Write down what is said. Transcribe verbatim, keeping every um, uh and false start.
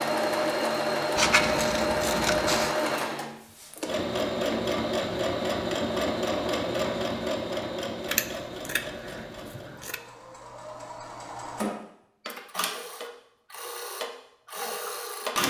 (no speech)